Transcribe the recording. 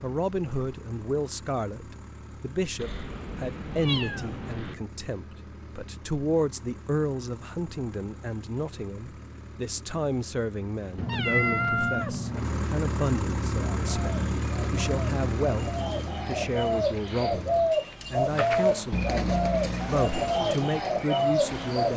For Robin Hood and Will Scarlet the Bishop had enmity and contempt; but towards the Earls of Huntingdon and Nottingham this time-serving man could only profess an abundance of respect. "You shall have wealth to share with me, Robin, and I counsel you both to make good use of your days.